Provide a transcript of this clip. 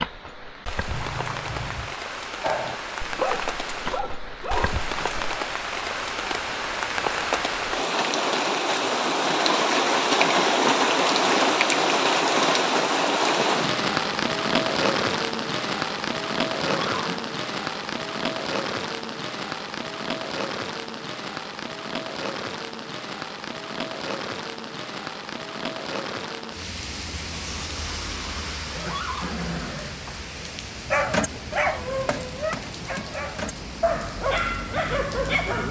(no speech)